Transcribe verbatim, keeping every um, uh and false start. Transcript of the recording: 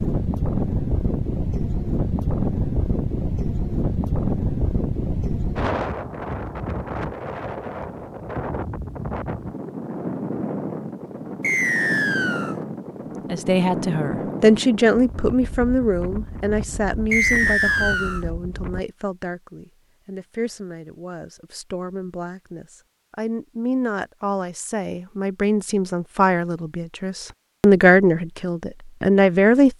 As they had to her. Then she gently put me from the room, and I sat musing by the hall window until night fell darkly, and a fearsome night it was, of storm and blackness. I n- mean not all I say. My brain seems on fire, little Beatrice. And the gardener had killed it, and I verily